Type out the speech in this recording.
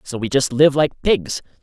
So we just live like pigs,